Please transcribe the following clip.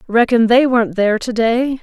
Reckon they weren't there today?